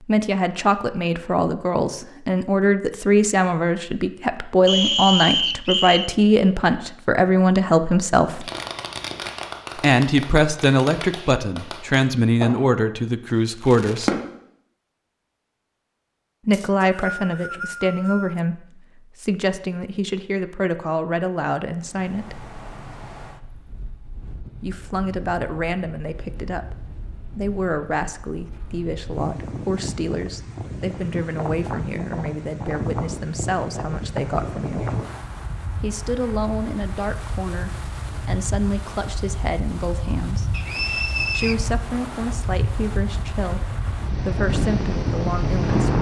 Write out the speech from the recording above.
Mitya had chocolate made for all the girls and ordered that 3 samovars should be kept boiling all night to provide tea and punch for everyone to help himself. And he pressed an electric button, transmitting an order to the crew's quarters. Nikolai Parfenovich was standing over him, suggesting that he should hear the protocol read aloud and sign it. You flung it about at random and they picked it up. They were a rascally, thievish lot, horse stealers. They've been driven away from here, or maybe they'd bear witness themselves how much they got from you. He stood alone in a dark corner and suddenly clutched his head in both hands. She was suffering from a slight feverish chill, the first symptom of the long illness